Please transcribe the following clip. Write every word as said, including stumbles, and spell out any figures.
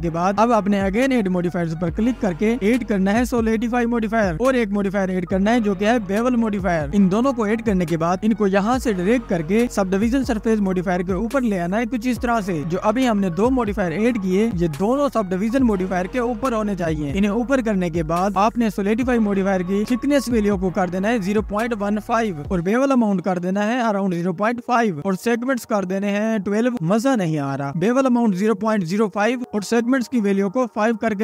के बाद अब अपने अगेन एड मॉडिफायर्स पर क्लिक करके ऐड करना है सोलिडिफाई मॉडिफायर और एक मॉडिफायर ऐड करना है जो कि है बेवल मॉडिफायर। इन दोनों को ऐड करने के बाद इनको यहाँ से ड्रैग करके सब डिविजन सरफेस मॉडिफायर के ऊपर ले आना है कुछ इस तरह से। जो अभी हमने दो मॉडिफायर ऐड किए ये दोनों सब डिविजन मॉडिफायर के ऊपर होने चाहिए। इन्हें ऊपर करने के बाद आपने सोलिडिफाई मॉडिफायर की थिकनेस वैल्यू को कर देना है ज़ीरो पॉइंट वन फाइव और बेवल अमाउंट कर देना है अराउंड ज़ीरो पॉइंट फाइव और सेगमेंट्स कर देने हैं ट्वेल्व। मजा नहीं आ रहा। Bevel amount zero point zero five और सेगमेंट्स की वैल्यू को फाइव करके